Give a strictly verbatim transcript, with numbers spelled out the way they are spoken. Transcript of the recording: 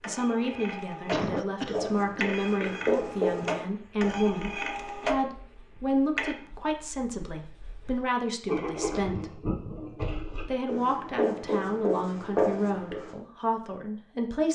A summer evening together that had left its mark on the memory of both the young man and woman had, when looked at quite sensibly, been rather stupidly spent. They had walked out of town along a country road, Hawthorne, and placed